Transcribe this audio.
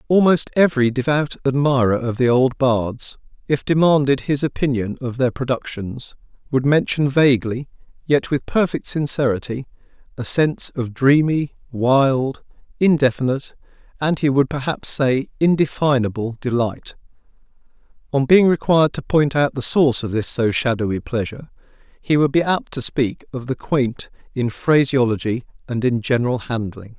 Almost every devout admirer of the old bards, if demanded his opinion of their productions, would mention vaguely, yet with perfect sincerity, a sense of dreamy, wild, indefinite, and he would perhaps say indefinable delight. On being required to point out the source of this so shadowy pleasure, he would be apt to speak of the quaint in phraseology and in general handling.